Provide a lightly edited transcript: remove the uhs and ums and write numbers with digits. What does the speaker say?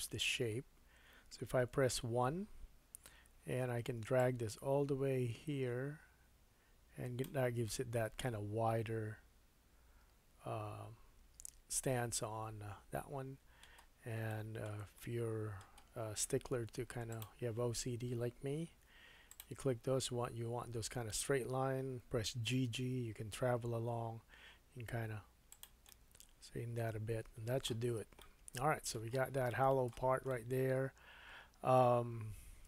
collapse this shape. So if I press 1, and I can drag this all the way here, and that gives it that kind of wider stance on that one. And if you're a stickler to you have OCD like me, you click those, you want those kind of straight line, press GG, you can travel along and kind of straighten that a bit, and that should do it. Alright, so we got that hollow part right there.